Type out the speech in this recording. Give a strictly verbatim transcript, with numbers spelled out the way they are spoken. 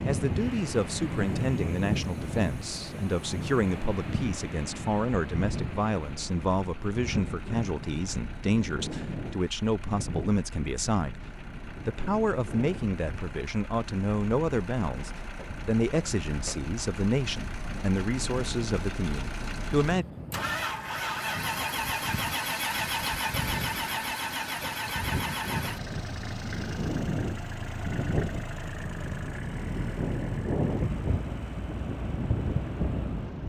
As the duties of superintending the national defense and of securing the public peace against foreign or domestic violence involve a provision for casualties and dangers to which no possible limits can be assigned, the power of making that provision ought to know no other bounds than the exigencies of the nation and the resources of the community. To imagine